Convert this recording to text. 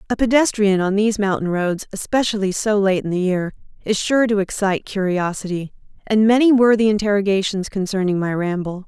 A pedestrian on these mountain roads, especially so late in the year, is sure to excite curiosity, and many were the interrogations concerning my ramble.